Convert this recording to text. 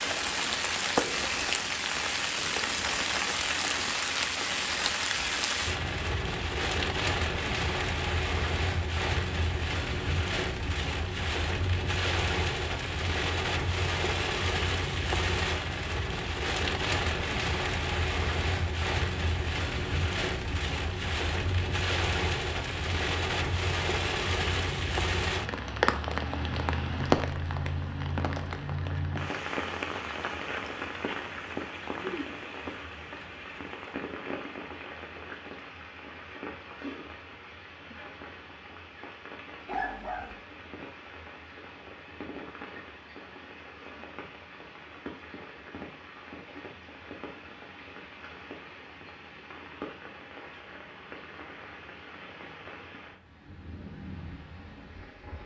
(no speech)